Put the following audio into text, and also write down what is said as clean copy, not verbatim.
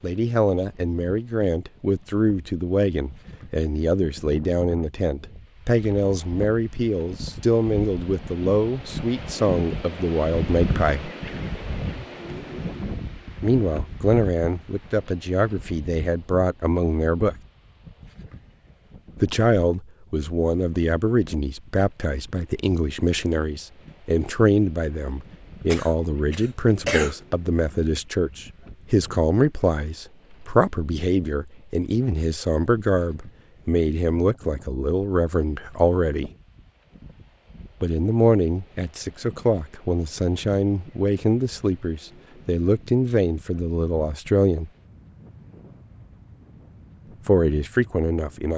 Lady Helena and Mary Grant withdrew to the wagon, and the others lay down in the tent. Paganel's merry peals still mingled with the low, sweet song of the wild magpie. Meanwhile, Glenarvan looked up a geography they had brought among their books. The child was one of the aborigines baptized by the English missionaries and trained by them in all the rigid principles of the Methodist Church. His calm replies, proper behavior, and even his somber garb made him look like a little reverend already. But in the morning, at 6 o'clock, when the sunshine wakened the sleepers, they looked in vain for the little Australian. For it is frequent enough in